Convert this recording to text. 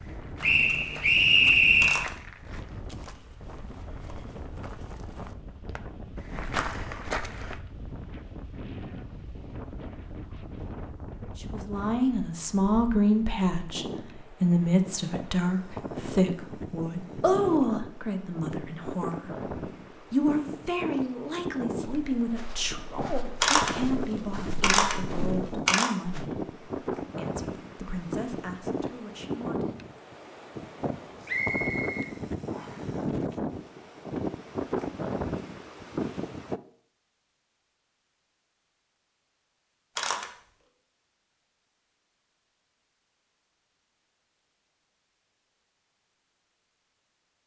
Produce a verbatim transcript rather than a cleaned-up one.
She was lying in a small green patch in the midst of a dark, thick wood. "Oh!" cried the mother in horror. "You are very likely sleeping with a troll. It can't be bought either for gold or money," answered the princess, asked her what she wanted.